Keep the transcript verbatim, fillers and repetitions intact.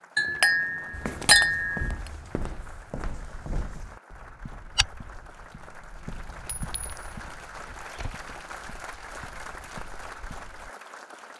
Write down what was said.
(no speech)